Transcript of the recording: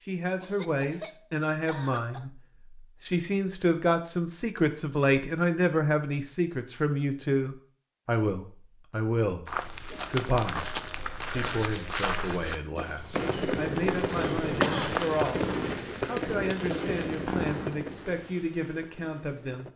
She has her ways, and I have mine. She seems to have got some secrets of late, and I never have any secrets from you two. I will. I will. Goodbye. He tore himself away at last. I've made up my mind once for all. How could I understand your plans and expect you to give an account of them?